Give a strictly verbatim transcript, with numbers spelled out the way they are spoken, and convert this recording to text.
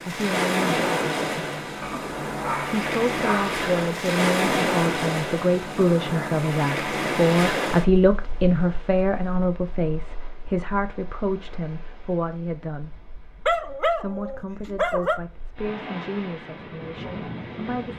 Así he spoke the last words with a mournful caution of the great foolishness of his act, for, as he looked in her fair and honourable face, his heart reproached him for what he had done. Somewhat comforted both by Spearson's ingenious explanation and by the